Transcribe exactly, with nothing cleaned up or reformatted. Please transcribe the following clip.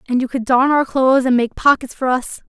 And you could darn our clothes and make pockets for us.